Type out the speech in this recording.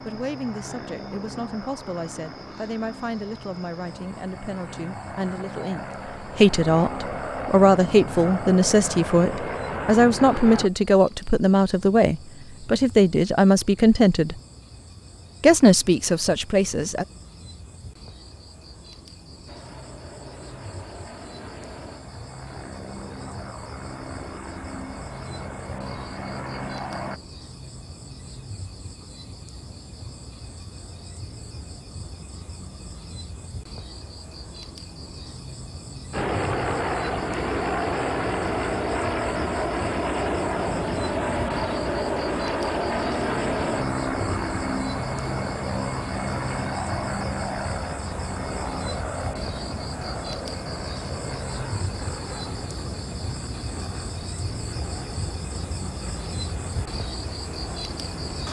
But waiving this subject, it was not impossible, I said, that they might find a little of my writing, and a pen or two, and a little ink. Hated art, or rather hateful, the necessity for it, as I was not permitted to go up to put them out of the way. But if they did, I must be contented. Gesner speaks of such places as